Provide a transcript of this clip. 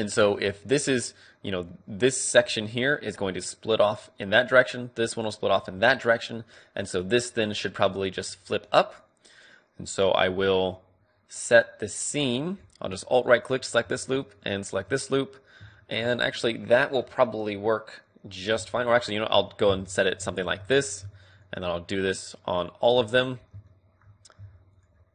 And so if this is, this section here is going to split off in that direction, this one will split off in that direction, and so this then should probably just flip up. And so I will set the seam. I'll just Alt-right click, select this loop, and select this loop, and actually that will probably work just fine. Or actually, I'll go and set it something like this, and then I'll do this on all of them.